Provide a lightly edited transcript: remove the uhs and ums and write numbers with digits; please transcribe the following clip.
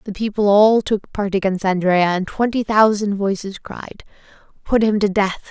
The people all took part against Andrea, and 20,000 voices cried, "Put him to death!